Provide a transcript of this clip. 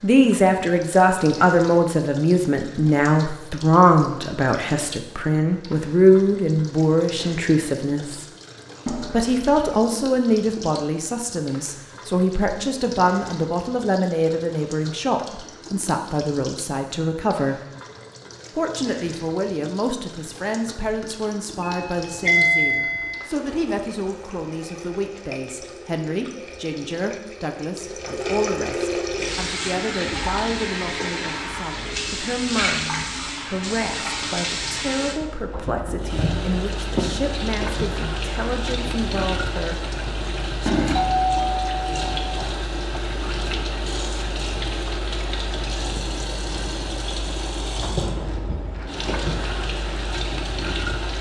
These, after exhausting other modes of amusement, now thronged about Hester Prynne with rude and boorish intrusiveness. But he felt also in need of bodily sustenance, so he purchased a bun and a bottle of lemonade at a neighbouring shop, and sat by the roadside to recover. Fortunately for William, most of his friends' parents were inspired by the same zeal, so that he met his old cronies of the weekdays, Henry, Ginger, Douglas, and all the rest, and together they beguiled the monotony of the summer, with her mind harassed by the terrible perplexity in which the shipmaster's intelligence involved her.